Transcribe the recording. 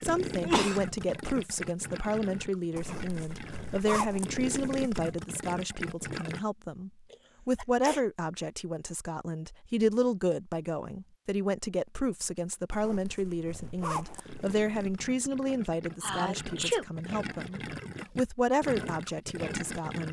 Some think that he went to get proofs against the parliamentary leaders of England of their having treasonably invited the Scottish people to come and help them. With whatever object he went to Scotland, he did little good by going. That he went to get proofs against the parliamentary leaders in England of their having treasonably invited the Scottish people to come and help them. With whatever object he went to Scotland,